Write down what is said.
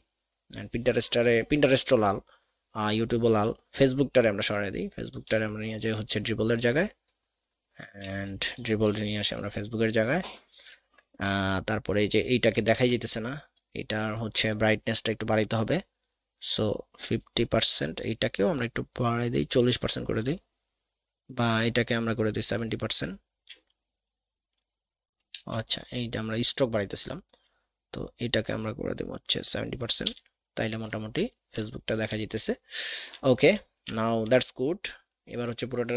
And পিন্টারেস্টও লাল, ইউটিউবও লাল। ফেসবুকটারে আমরা সরাই দিই, ফেসবুকটারে আমরা নিয়ে যাই হচ্ছে ড্রিবলের জায়গায়, এন্ড ড্রিবলটা নিয়ে আসি আমরা ফেসবুকের জায়গায়। তারপরে এই যে এইটাকে দেখাই যেতেছে না, এটার হচ্ছে ব্রাইটনেসটা একটু বাড়াইতে হবে। সো 50%, এইটাকেও আমরা একটু বাড়াই দিই, 40% করে দিই, বা এটাকে আমরা করে দিই 70%। আচ্ছা, এইটা আমরা স্ট্রোক বাড়াইতেছিলাম, তো এটাকে আমরা করে দেব হচ্ছে 70%। তাইলে মোটামুটি ফেসবুকটা দেখা যেতেছে। ওকে, নাও দ্যাটস গুড। এবার হচ্ছে পুরোটা